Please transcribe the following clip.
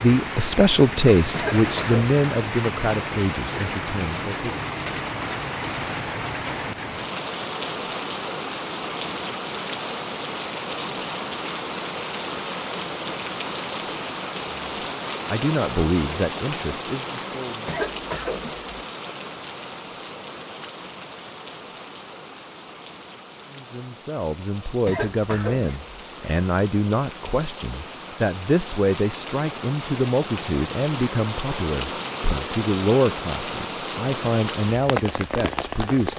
The special taste which the men of democratic ages entertain. I do not believe that interest is the sole themselves employ to govern men, and I do not question that this way they strike into the multitude and become popular. To the lower classes I find analogous effects produced